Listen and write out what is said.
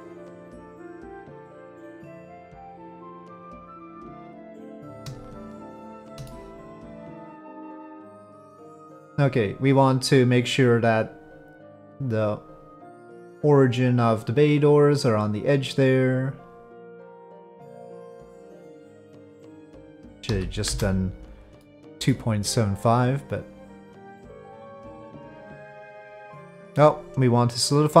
Okay, we want to make sure that the origin of the bay doors are on the edge there. Should have just done 2.75, but... Oh, we want to solidify